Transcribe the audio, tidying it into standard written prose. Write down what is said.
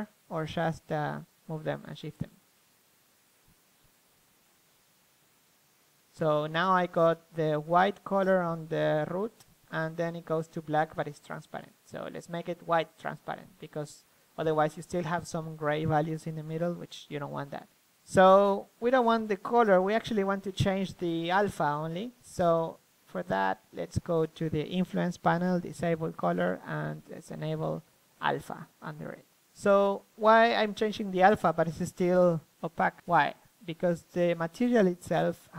or just move them and shift them. So now I got the white color on the root, and then it goes to black, but it's transparent. So let's make it white transparent, because otherwise you still have some gray values in the middle, which you don't want that. So we don't want the color, we actually want to change the alpha only. So for that, let's go to the influence panel, disable color, and let's enable alpha under it. So why I'm changing the alpha, but it's still opaque? Why? Because the material itself